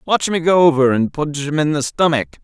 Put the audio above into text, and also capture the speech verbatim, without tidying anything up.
Watch me go over and punch him in the stomach.